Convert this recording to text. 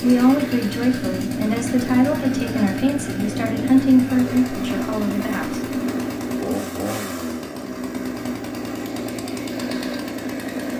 We all agreed joyfully, and as the title had taken our fancy, we started hunting for a picture all over the house.